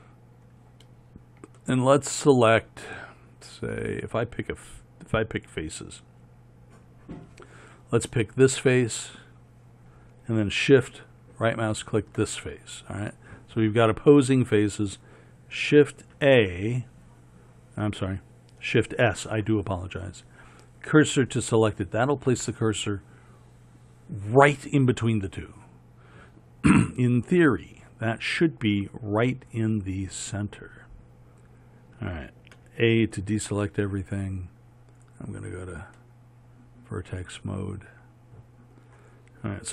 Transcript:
And let's select, say, if I pick faces, let's pick this face, and then shift, right mouse click this face. All right. So we've got opposing faces. Shift S. I do apologize. Cursor to selected. That'll place the cursor right in between the two. In theory, that should be right in the center. All right. A to deselect everything. I'm going to go to vertex mode. All right.